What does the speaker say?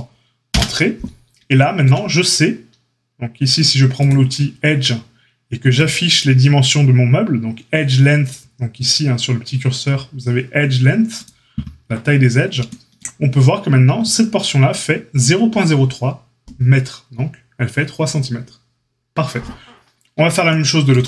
entrée. Et là, maintenant, je sais. Donc ici, si je prends mon outil Edge et que j'affiche les dimensions de mon meuble, donc Edge Length, donc ici, hein, sur le petit curseur, vous avez Edge Length, la taille des edges. On peut voir que maintenant, cette portion-là fait 0,03 mètres. Donc, elle fait 3 cm. Parfait. On va faire la même chose de l'autre